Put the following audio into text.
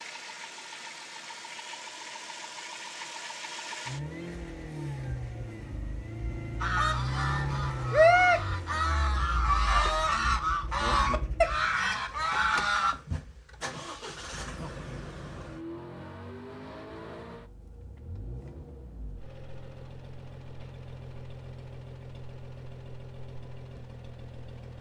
(no speech)